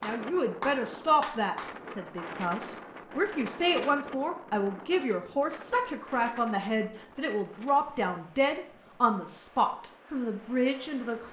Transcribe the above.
Now you had better stop that, said Big Klaus. For if you say it once more, I will give your horse such a crack on the head that it will drop down dead on the spot. From the bridge into the